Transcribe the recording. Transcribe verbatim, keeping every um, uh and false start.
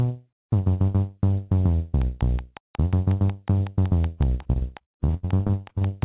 (no speech)